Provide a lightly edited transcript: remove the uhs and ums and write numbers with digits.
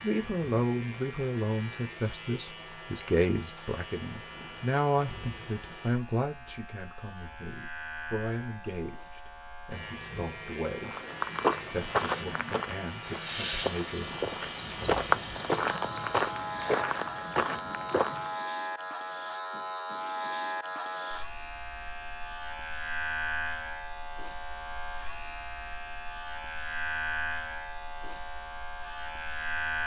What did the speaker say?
"Leave her alone," said Festus, his gaze blackening. "Now I think of it, I am glad she can't come with me, for I am engaged," and he stalked away. Festus looked at Anne to make her